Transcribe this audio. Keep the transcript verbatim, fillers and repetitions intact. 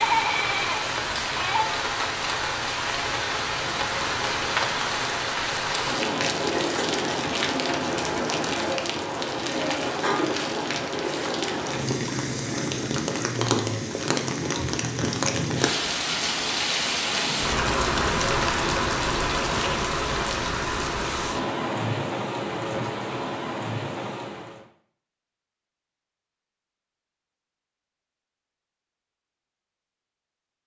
(no speech)